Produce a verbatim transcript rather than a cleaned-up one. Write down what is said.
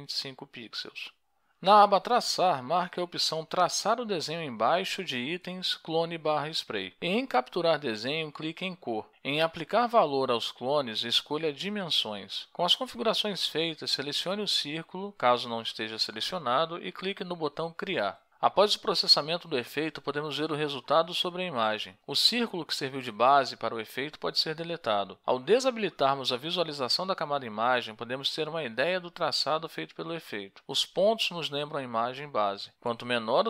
vinte e cinco pixels. Na aba Traçar, marque a opção Traçar o desenho embaixo de itens, clone barra spray. Em Capturar desenho, clique em Cor. Em Aplicar valor aos clones, escolha Dimensões. Com as configurações feitas, selecione o círculo, caso não esteja selecionado, e clique no botão Criar. Após o processamento do efeito, podemos ver o resultado sobre a imagem. O círculo que serviu de base para o efeito pode ser deletado. Ao desabilitarmos a visualização da camada imagem, podemos ter uma ideia do traçado feito pelo efeito. Os pontos nos lembram a imagem base. Quanto menor